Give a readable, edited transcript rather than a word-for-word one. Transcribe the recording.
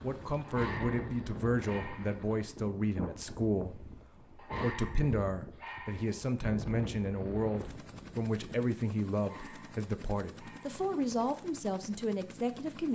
What comfort would it be to Virgil that boys still read him at school, or to Pindar that he is sometimes mentioned in a world from which everything he loved has departed? The four resolved themselves into an executive committee